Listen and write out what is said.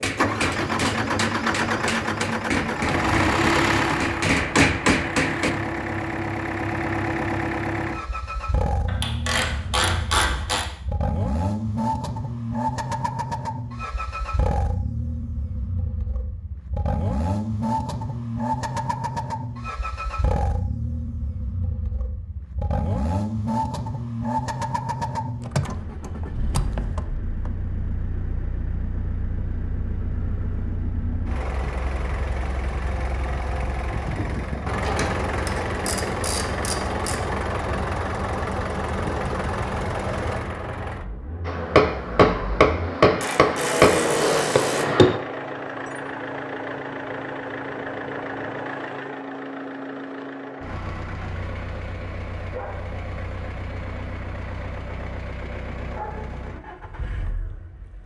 (no speech)